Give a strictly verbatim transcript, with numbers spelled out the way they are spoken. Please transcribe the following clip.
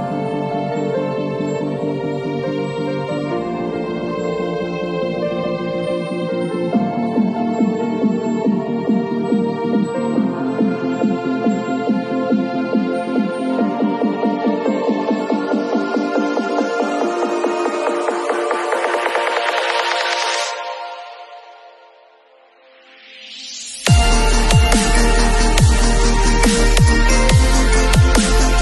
(no speech)